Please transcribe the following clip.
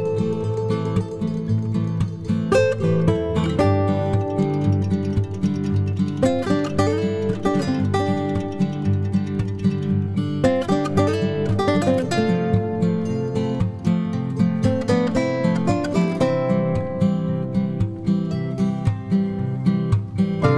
(no speech)